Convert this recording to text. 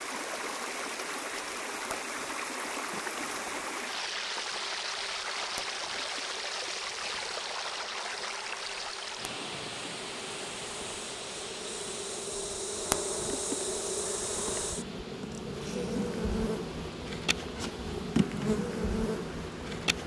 (no speech)